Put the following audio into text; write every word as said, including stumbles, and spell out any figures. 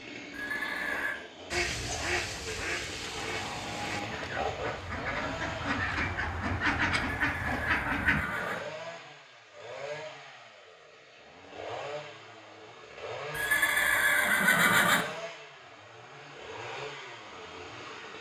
(no speech)